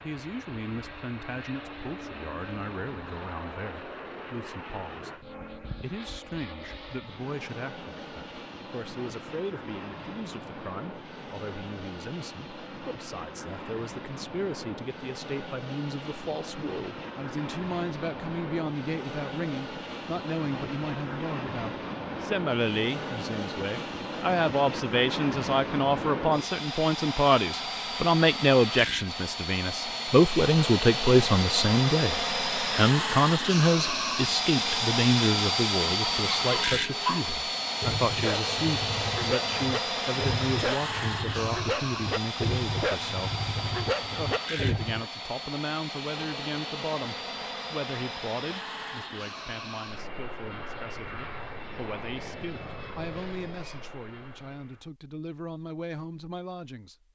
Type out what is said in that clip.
"He is usually in Miss Plantagenet's poultry yard, and I rarely go round there." Lucy paused. "It is strange that the boy should act like that." "Of course he was afraid of being accused of the crime, although he knew he was innocent. But besides that, there was the conspiracy to get the estate by means of the false will." "I was in two minds about coming beyond the gate without ringing, not knowing but you might have the dog about." "Similarly," resumed Wegg, "I have observations as I can offer upon certain points and parties. But I'll make no objections, Mr. Venus." "Both weddings will take place on the same day, and Conniston has escaped the dangers of the war with but a slight touch of fever." "I thought she was asleep, but she evidently is watching for her opportunity to make away with herself." "Whether he began at the top of the mount, or whether he began at the bottom, whether he plodded," Mr. Wegg's pantomime is skilful and expressive here, "or whether he stooped." "I have only a message for you, which I undertook to deliver on my way home to my lodgings."